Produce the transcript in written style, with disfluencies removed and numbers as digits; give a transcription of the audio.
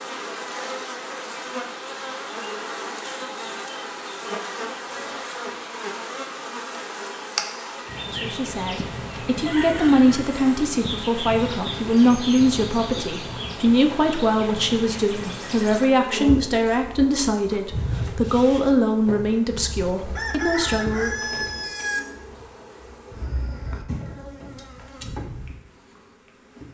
That's what she said. If you can get the money to the county seat before 5 o'clock, you will not lose your property. She knew quite well what she was doing. Her every action was direct and decided. The goal alone remained obscure. She made no struggle.